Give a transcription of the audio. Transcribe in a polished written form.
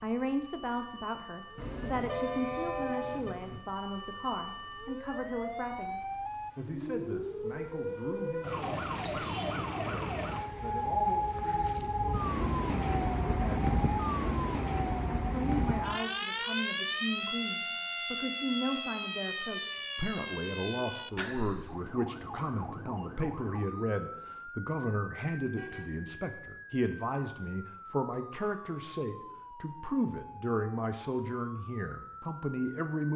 I arranged the ballast about her so that it should conceal her as she lay at the bottom of the car, and covered her with wrappings. As he said this, Michael drew himself that it almost seemed as though I strained my eyes for the coming of the king and queen, but could see no sign of their approach. Apparently at a loss for words with which to comment upon the paper he had read, the governor handed it to the inspector. He advised me, for my character's sake, to prove it during my sojourn here, accompany every